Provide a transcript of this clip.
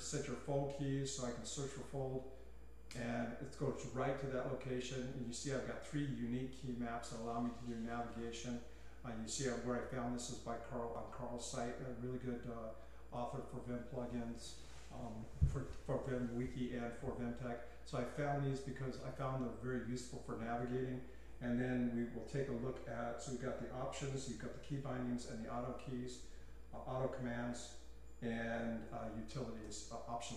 set your fold keys so I can search for fold, and it goes right to that location. And you see I've got 3 unique key maps that allow me to do navigation. You see where I found this is by Carl on Carl's site, a really good author for Vim plugins, for Vim Wiki and for Vimtech. So I found these because I found them very useful for navigating. And then we will take a look at, so we've got the options, you've got the key bindings and the auto keys, auto commands, and utilities, options.